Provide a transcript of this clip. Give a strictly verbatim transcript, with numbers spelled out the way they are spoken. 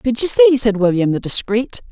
Did you see, said William the discreet,